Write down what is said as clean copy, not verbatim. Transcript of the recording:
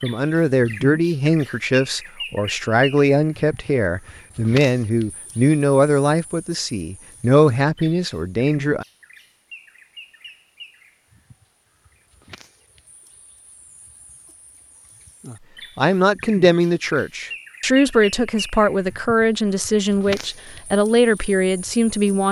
From under their dirty handkerchiefs or straggly unkempt hair, the men who knew no other life but the sea, no happiness or danger. I am not condemning the church. Shrewsbury took his part with a courage and decision which, at a later period, seemed to be wanting.